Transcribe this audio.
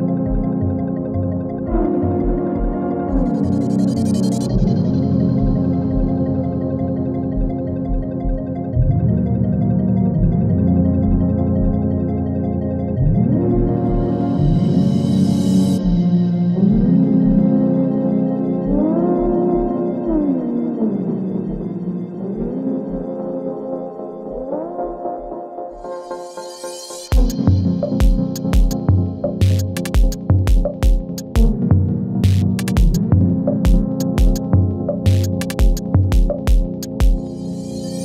(no speech)